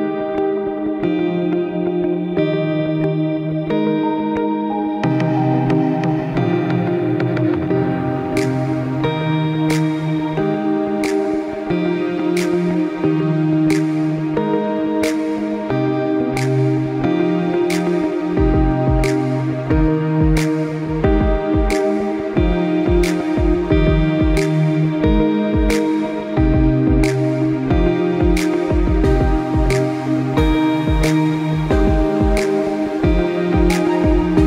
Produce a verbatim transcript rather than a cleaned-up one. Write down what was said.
(no speech)